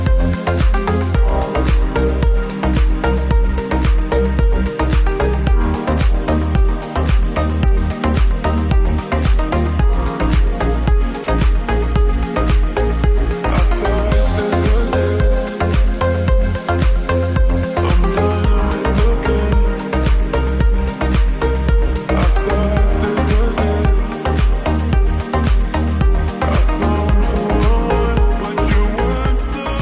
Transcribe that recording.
(no speech)